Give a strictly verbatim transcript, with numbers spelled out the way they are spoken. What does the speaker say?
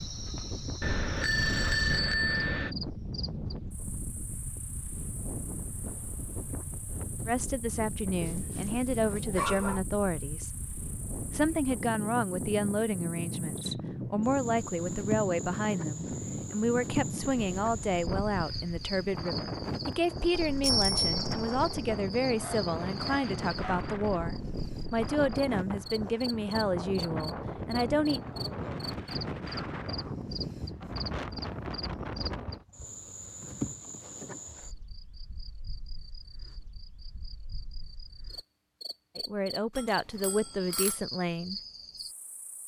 Rested this afternoon and handed over to the German authorities. Something had gone wrong with the unloading arrangements, or more likely with the railway behind them, and we were kept swinging all day well out in the turbid river. He gave Peter and me luncheon and was altogether very civil and inclined to talk about the war. My duodenum has been giving me hell as usual, and I don't eat... where it opened out to the width of a decent lane.